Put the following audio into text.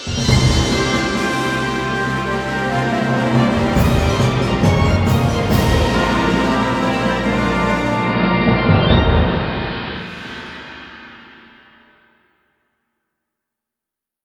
(no speech)